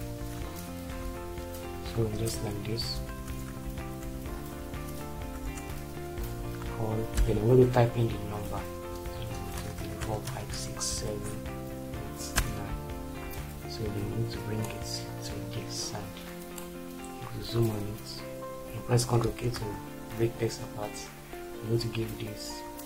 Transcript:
So just like this, or then I'm going to type in the number 2, 3, 4, 5, 6, 7, 8, 9. So we need to bring it to this side. You zoom on it and press Ctrl K to break text apart. I'm going to give this